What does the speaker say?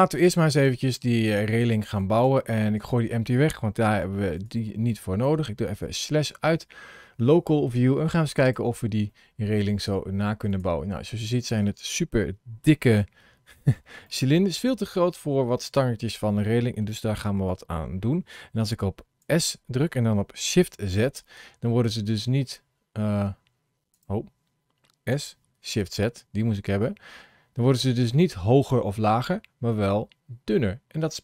Laten we eerst maar eens eventjes die railing gaan bouwen. En ik gooi die empty weg, want daar hebben we die niet voor nodig. Ik doe even / uit local view en we gaan eens kijken of we die railing zo na kunnen bouwen. Nou, zoals je ziet zijn het super dikke cilinders. Veel te groot voor wat stangetjes van de railing. En dus daar gaan we wat aan doen. En als ik op S druk en dan op Shift Z, dan worden ze dus niet... S, Shift Z, die moest ik hebben. Dan worden ze dus niet hoger of lager, maar wel dunner. En dat is